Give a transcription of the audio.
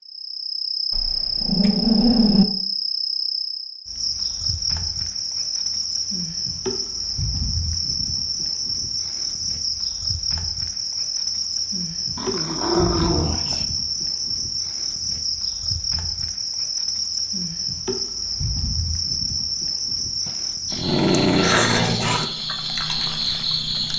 (no speech)